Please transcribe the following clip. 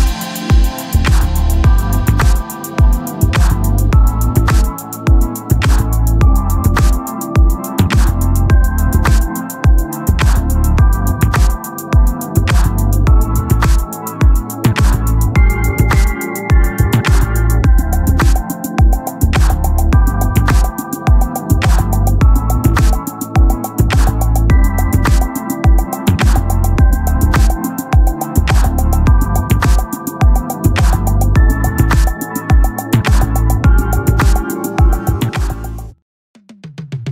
(no speech)